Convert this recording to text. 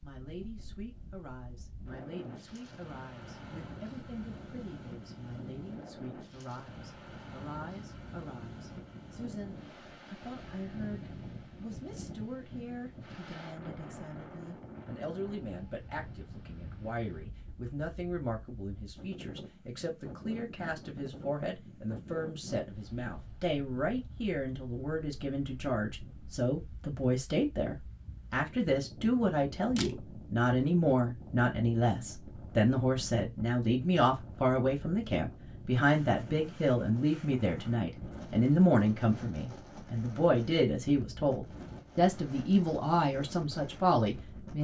My lady sweet arrives, my lady sweet arrives, with everything that pretty is, my lady sweet arrives. Arise, arise. Susan, I thought I heard... Was Miss Stewart here? He demanded excitedly. An elderly man, but active-looking and wiry, with nothing remarkable in his features, except the clear cast of his forehead and the firm set of his mouth. Stay right here until the word is given to charge. So the boy stayed there. After this, do what I tell you. Not any more, not any less. Then the horse said, now lead me off, far away from the camp, behind that big hill, and leave me there tonight, and in the morning come for me. And the boy did as he was told. Possessed of the evil eye, or some such folly,